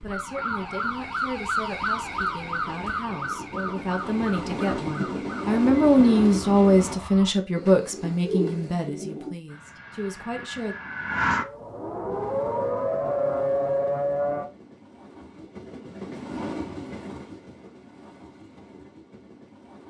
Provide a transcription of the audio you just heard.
But I certainly did not care to set up housekeeping without a house, or without the money to get one. I remember when you used always to finish up your books by making him bed as you pleased. She was quite sure